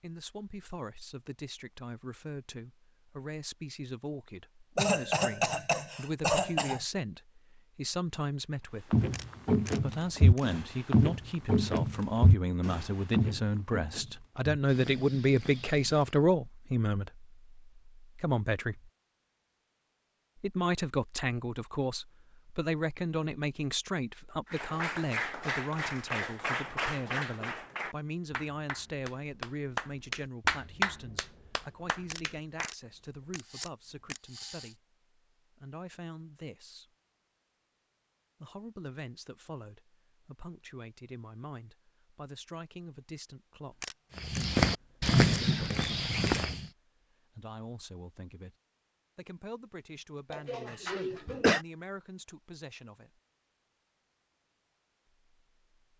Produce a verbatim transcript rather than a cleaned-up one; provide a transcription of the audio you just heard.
In the swampy forests of the district I have referred to, a rare species of orchid, almost green, and with a peculiar scent, is sometimes met with. But as he went, he could not keep himself from arguing the matter within his own breast. "I don't know that it wouldn't be a big case after all," he murmured. "Come on, Petrie." It might have got tangled, of course, but they reckoned on it making straight up the carved leg of the writing table for the prepared envelope. By means of the iron stairway at the rear of Major General Platt Houston's, I quite easily gained access to the roof above Sir Crichton's study, and I found this. The horrible events that followed are punctuated in my mind by the striking of a distant clock. And I also will think of it. They compelled the British to abandon their sloop, and the Americans took possession of it.